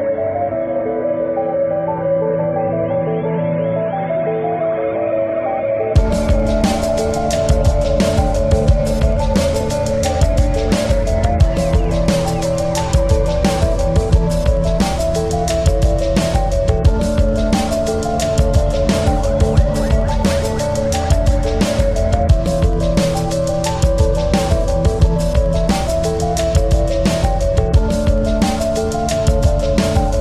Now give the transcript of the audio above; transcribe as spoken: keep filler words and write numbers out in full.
(no speech)